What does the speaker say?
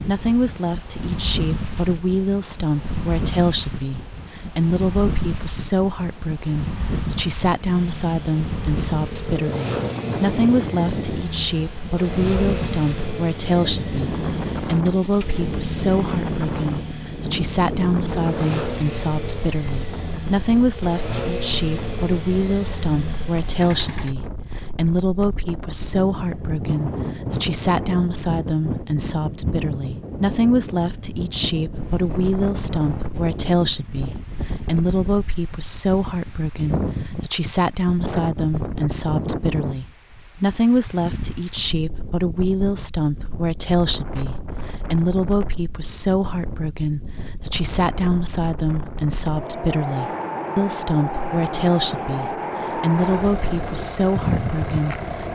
Nothing was left to each sheep but a wee little stump where a tail should be, and Little Bo Peep was so heartbroken that she sat down beside them and sobbed bitterly. Nothing was left to each sheep but a wee little stump where a tail should be, and Little Bo Peep was so heartbroken that she sat down beside them and sobbed bitterly. Nothing was left to each sheep but a wee little stump where a tail should be, and Little Bo Peep was so heartbroken that she sat down beside them and sobbed bitterly. Nothing was left to each sheep but a wee little stump where a tail should be, and Little Bo Peep was so heartbroken that she sat down beside them and sobbed bitterly. Nothing was left to each sheep but a wee little stump where a tail should be, and Little Bo Peep was so heartbroken that she sat down beside them and sobbed bitterly. Little stump where a tail should be, and Little Bo Peep was so heartbroken